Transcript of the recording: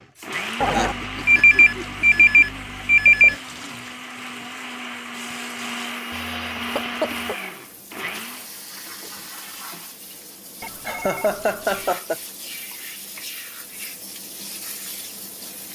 (no speech)